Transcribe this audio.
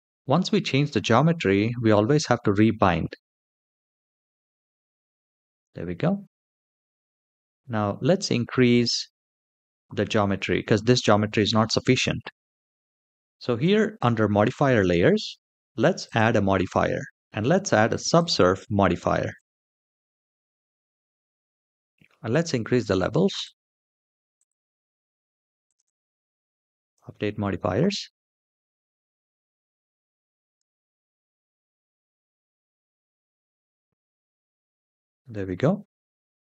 Once we change the geometry, we always have to rebind. There we go. Now let's increase the geometry because this geometry is not sufficient. So here under modifier layers, let's add a modifier and let's add a subsurf modifier. And let's increase the levels. Update modifiers. There we go.